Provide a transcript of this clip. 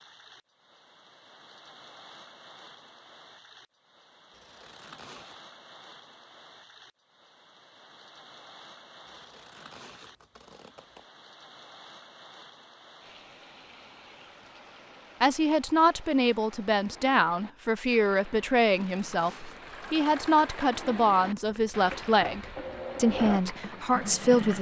As he had not been able to bend down, for fear of betraying himself, he had not cut the bonds of his left leg. In hand, hearts filled with